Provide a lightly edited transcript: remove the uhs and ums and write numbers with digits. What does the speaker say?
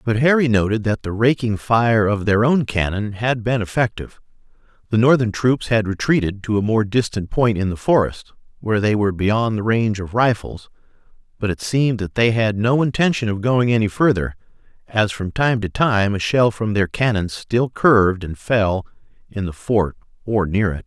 But Harry noted that the raking fire of their own cannon had been effective. The Northern troops had retreated to a more distant point in the forest, where they were beyond the range of rifles, but it seemed that they had no intention of going any further, as from time to time a shell from their cannons still curved and fell in the fort or near it.